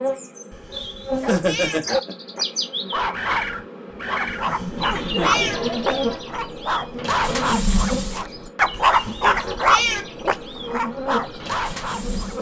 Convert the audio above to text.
(no speech)